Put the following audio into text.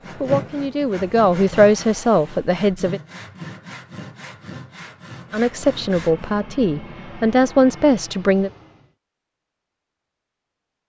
But what can you do with a girl who throws herself at the heads of an unexceptionable party and does one's best to bring them